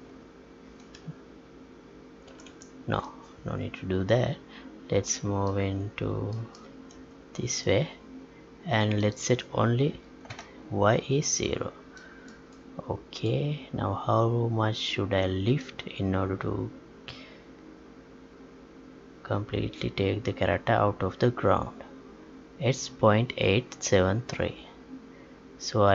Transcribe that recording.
No need to do that. Let's move into this way and let's set only y is 0. Okay, now how much should I lift in order to completely take the character out of the ground? It's 0.873. So